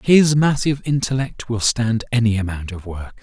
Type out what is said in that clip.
His massive intellect will stand any amount of work.